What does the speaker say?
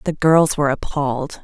The girls were appalled.